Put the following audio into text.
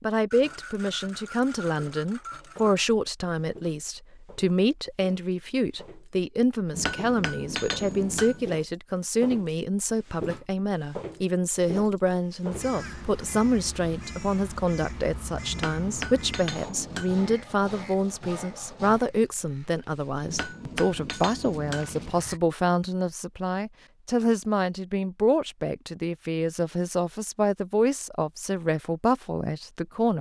but I begged permission to come to London, for a short time at least, to meet and refute the infamous calumnies which had been circulated concerning me in so public a manner. Even Sir Hildebrand himself put some restraint upon his conduct at such times, which perhaps rendered Father Vaughan's presence rather irksome than otherwise. Thought of Butterwell as a possible fountain of supply, till his mind had been brought back to the affairs of his office by the voice of Sir Raffle Buffle at the corner.